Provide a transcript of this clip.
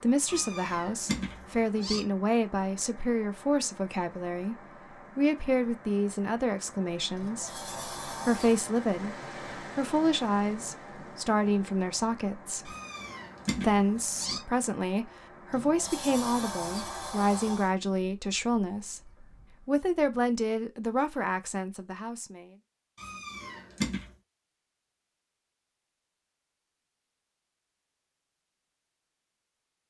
The mistress of the house, fairly beaten away by superior force of vocabulary, reappeared with these and other exclamations, her face livid, her foolish eyes starting from their sockets. Thence, presently, her voice became audible, rising gradually to shrillness. With it there blended the rougher accents of the housemaid.